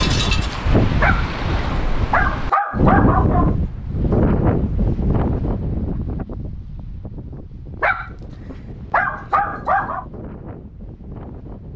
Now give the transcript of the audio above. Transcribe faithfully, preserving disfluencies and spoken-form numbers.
(no speech)